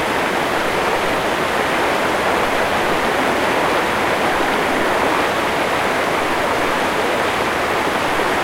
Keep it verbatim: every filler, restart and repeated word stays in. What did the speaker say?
(no speech)